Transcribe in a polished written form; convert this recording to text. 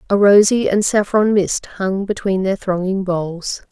A rosy and saffron mist hung between their thronging bowls.